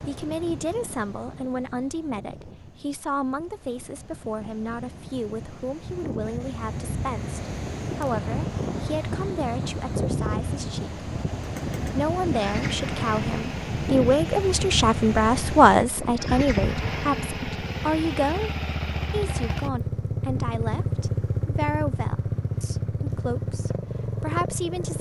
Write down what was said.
The committee did assemble, and when Undie met it, he saw among the faces before him not a few with whom he would willingly have dispensed. However, he had come there to exercise his cheek. No one there should cow him. The wig of Mr. Chaffanbrass was, at any rate, absent. Are you go? Is you gone? And I left? Very well. Cloaks, perhaps even to